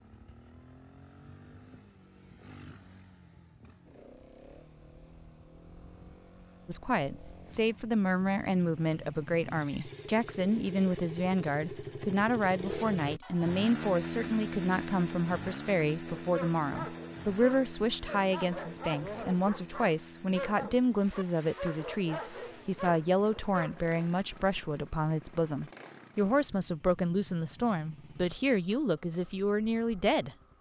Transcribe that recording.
Was quiet, save for the murmur and movement of a great army. Jackson, even with his vanguard, could not arrive before night, and the main force certainly could not come from Harper's Ferry before the morrow. The river swished high against its banks, and once or twice, when he caught dim glimpses of it through the trees, he saw a yellow torrent bearing much brushwood upon its bosom. "Your horse must have broken loose in the storm, but here you look as if you were nearly dead."